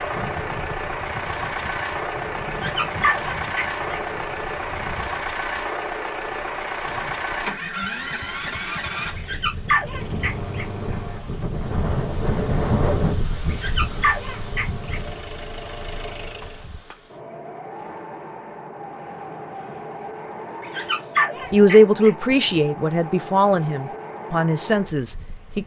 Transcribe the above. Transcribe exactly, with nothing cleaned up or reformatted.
He was able to appreciate what had befallen him. Upon his senses, he